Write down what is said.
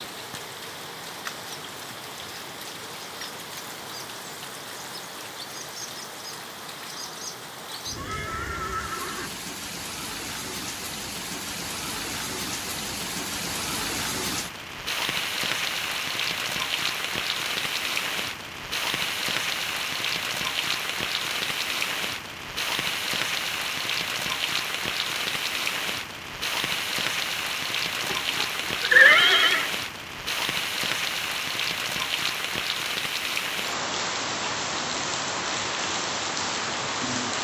(no speech)